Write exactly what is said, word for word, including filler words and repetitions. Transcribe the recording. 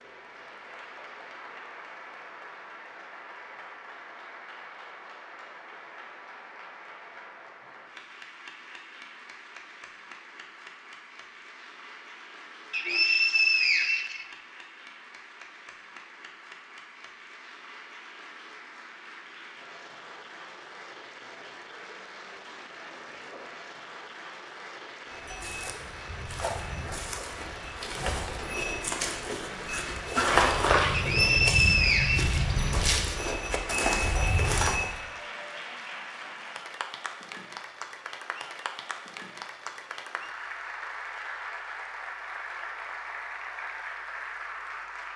(no speech)